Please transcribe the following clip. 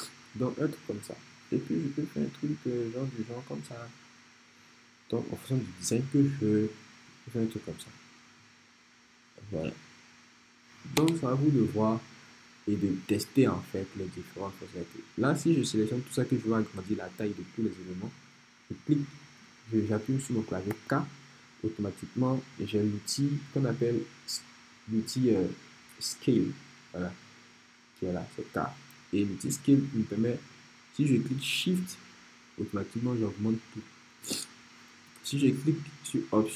Donc un truc comme ça. Et puis je peux faire un truc genre du genre comme ça. Donc en fonction du design que je veux faire un truc comme ça. Voilà. Donc c'est à vous de voir et de tester en fait les différentes fonctionnalités. Là, si je sélectionne tout ça, que je veux agrandir la taille de tous les éléments, je clique, j'appuie sur mon clavier K, automatiquement j'ai l'outil qu'on appelle l'outil Scale. Voilà, qui est là, c'est K. Et l'outil Scale me permet, si je clique Shift, automatiquement j'augmente tout. Si je clique sur Option,